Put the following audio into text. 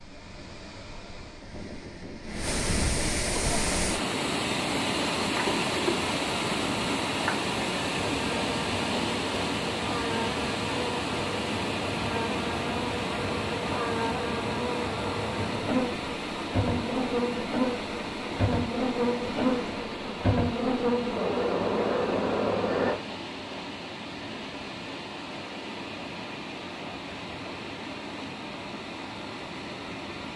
(no speech)